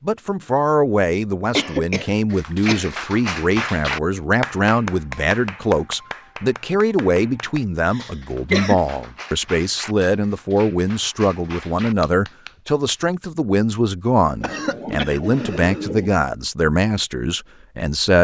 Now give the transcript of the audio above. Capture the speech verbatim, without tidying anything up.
But from far away, the west wind came with news of three gray travelers wrapped round with battered cloaks that carried away between them a golden ball. Their space slid, and the four winds struggled with one another till the strength of the winds was gone, and they limped back to the gods, their masters, and said,